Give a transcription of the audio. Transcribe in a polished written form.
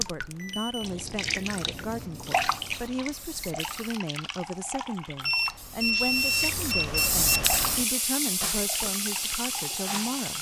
Warburton not only spent the night at Gardencourt, but he was persuaded to remain over the second day, and when the second day was ended, he determined to postpone his departure till the morrow.